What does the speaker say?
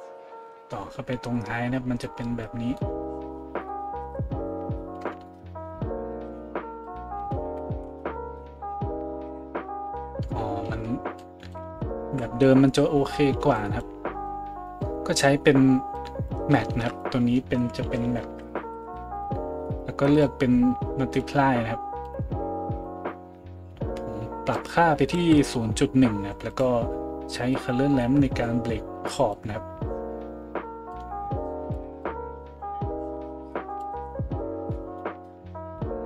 ต่อเข้าไปตรงท้ายนะครับมันจะเป็นแบบนี้มันแบบเดิมมันจะโอเคกว่านะครับก็ใช้เป็นแมทนะครับตัวนี้จะเป็นแมทแล้วก็เลือกเป็น multiply นะครับผมปรับค่าไปที่ 0.1 นะครับแล้วก็ใช้ color lamp ในการเบรกขอบนะครับ